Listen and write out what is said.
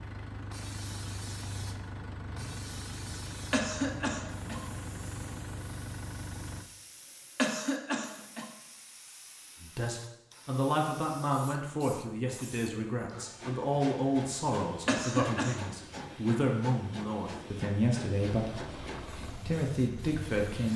And the life of that man went forth with yesterday's regrets, and all old sorrows and forgotten things, whither moaned the north. With him yesterday, but Timothy Digford came